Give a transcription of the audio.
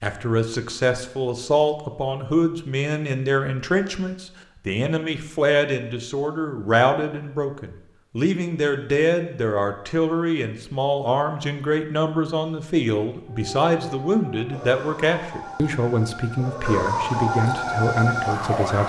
After a successful assault upon Hood's men in their entrenchments, the enemy fled in disorder, routed and broken, leaving their dead, their artillery, and small arms in great numbers on the field, besides the wounded that were captured. As usual, when speaking of Pierre, she began to tell anecdotes of his